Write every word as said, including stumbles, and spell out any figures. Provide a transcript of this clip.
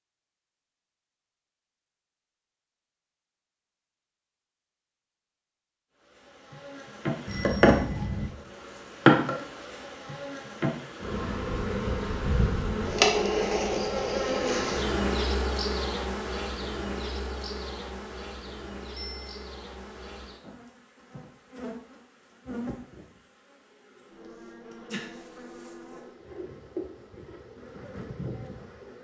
(no speech)